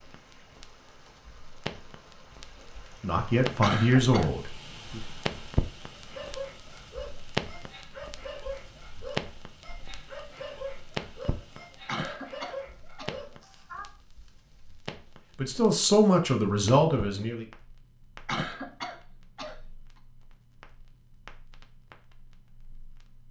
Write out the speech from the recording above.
Not yet 5 years old. But still so much of the result of his nearly